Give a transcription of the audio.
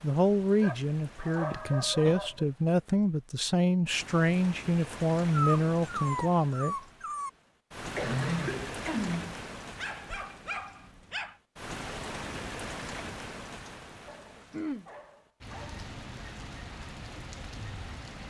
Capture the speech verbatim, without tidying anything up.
The whole region appeared to consist of nothing but the same strange uniform mineral conglomerate